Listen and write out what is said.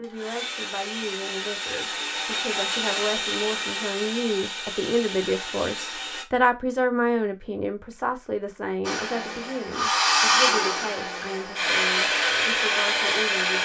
Diversos Bahia, because I should have less emotions on you at the end of the discourse, that I preserve my own opinion precisely the same as at the beginning, as would be the case, I understand, with regard to England